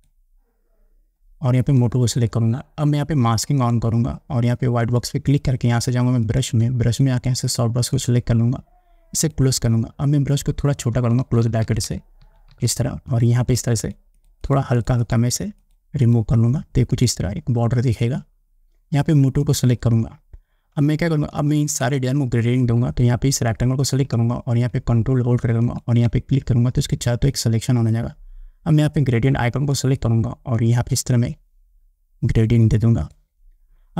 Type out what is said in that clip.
और यहाँ पे मोटो को सिलेक्ट करूँगा। अब मैं यहाँ पे मास्किंग ऑन करूँगा और यहाँ पे व्हाइट बॉक्स पे क्लिक करके यहाँ से जाऊँगा मैं ब्रश में आके यहाँ से सॉफ्ट ब्रश को सिलेक्ट कर लूँगा, इसे क्लोज कर लूँगा। अब मैं ब्रश को थोड़ा छोटा करूँगा क्लोज ब्रैकेट से इस तरह, और यहाँ पे इस तरह से थोड़ा हल्का मैं इसे रिमूव कर लूँगा। तो कुछ इस तरह एक बॉर्डर दिखेगा। यहाँ पे मोटो को सिलेक्ट करूँगा। अब मैं क्या करूँगा, अब मैं इन सारे डिज़ाइन को ग्रेडिंग दूंगा। तो यहाँ पे इस रेक्टेंगल को सिलेक्ट करूँगा और यहाँ पे कंट्रोल होल्ड करूँगा और यहाँ पे क्लिक करूँगा तो इसके चारों तो एक सिलेक्शन होने जाएगा। अब मैं यहाँ पे ग्रेडियंट आइकन को सिलेक्ट करूँगा और यहाँ पे इस तरह मैं ग्रेडियंट दे दूँगा।